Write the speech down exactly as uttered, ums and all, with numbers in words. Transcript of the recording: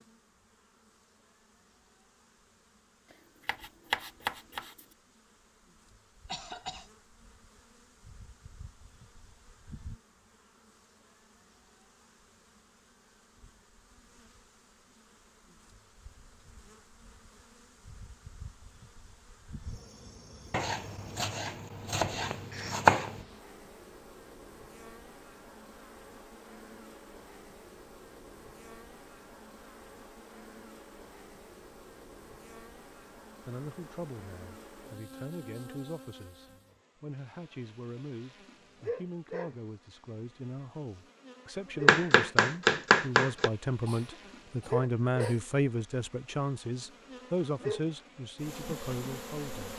In a little trouble now, as he turned again to his officers. When her hatches were removed, a human cargo was disclosed in her hull. With the exception of Wolverstone, who was by temperament the kind of man who favours desperate chances, those officers received a proposal coldly.